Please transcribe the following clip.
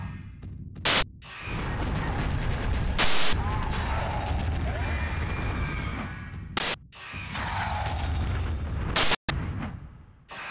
(no speech)